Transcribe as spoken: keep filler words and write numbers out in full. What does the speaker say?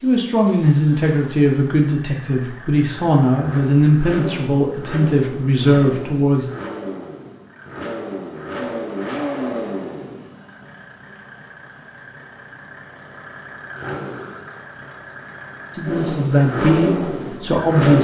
He was strong in his integrity of a good detective, but he saw now that an impenetrable, attentive reserve towards the goodness of that being, so obvious